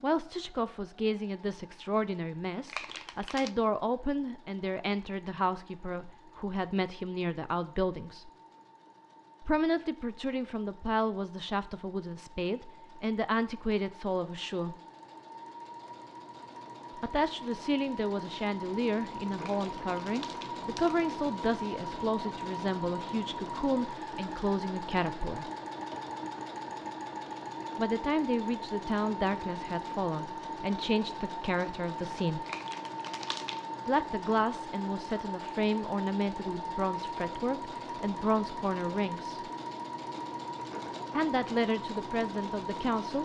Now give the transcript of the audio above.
While Chichikov was gazing at this extraordinary mess, a side door opened and there entered the housekeeper who had met him near the outbuildings. Prominently protruding from the pile was the shaft of a wooden spade and the antiquated sole of a shoe. Attached to the ceiling there was a chandelier in a Holland covering, the covering so dusty as closely to resemble a huge cocoon enclosing a caterpillar. By the time they reached the town, darkness had fallen and changed the character of the scene. It lacked the glass and was set in a frame ornamented with bronze fretwork and bronze corner rings. Hand that letter to the president of the council